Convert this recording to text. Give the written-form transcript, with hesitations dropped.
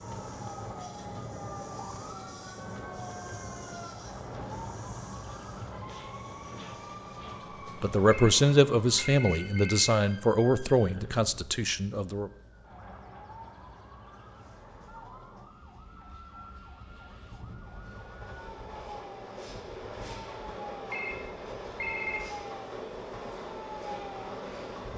but the representative of his family in the design for overthrowing the Constitution of the